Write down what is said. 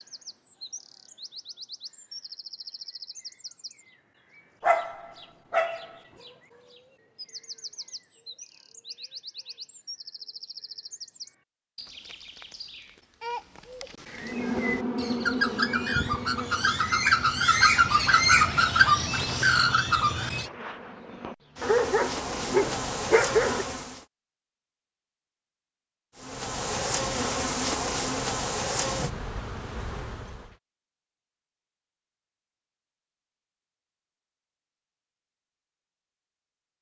(no speech)